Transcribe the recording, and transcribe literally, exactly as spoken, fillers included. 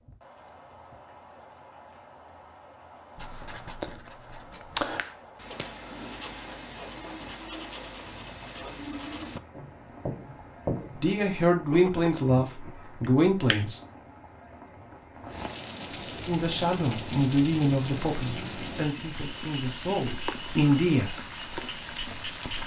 Dig, I heard Gwynplaine's laugh. Gwynplaine's. In the shadow, in the women of the populace, and he had seen the soul in Dia.